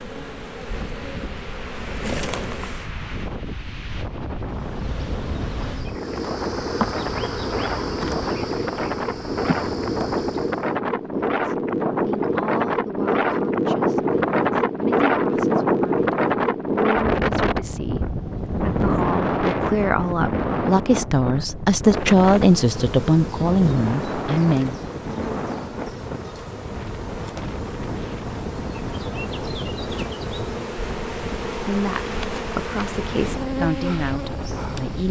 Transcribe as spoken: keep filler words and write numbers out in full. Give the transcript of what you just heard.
Clear all up. Lucky Stars, as the child insisted upon calling him, and Meg. And that, across the casement, counting out my